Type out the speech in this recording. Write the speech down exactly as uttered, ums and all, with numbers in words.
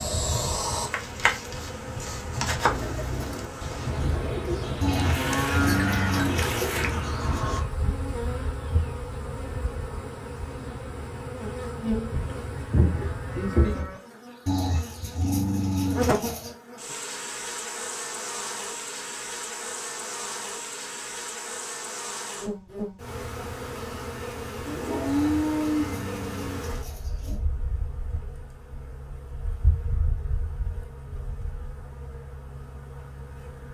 (no speech)